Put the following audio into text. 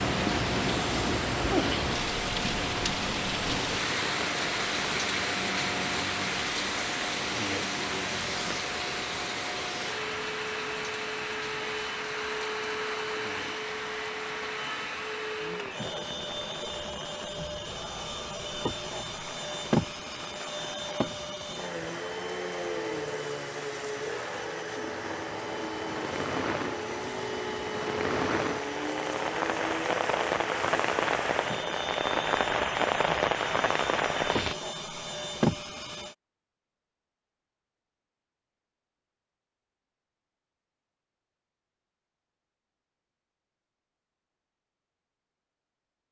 (no speech)